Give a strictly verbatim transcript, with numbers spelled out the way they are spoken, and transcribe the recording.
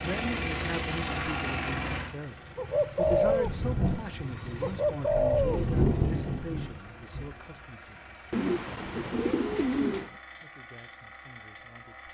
When this happens to people of different character, who desire it so passionately once more to enjoy that dissipation that we're so accustomed to. Michael Jackson's fingers wanted